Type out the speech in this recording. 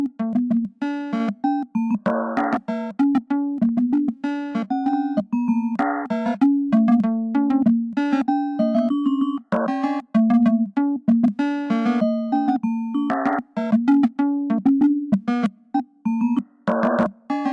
(no speech)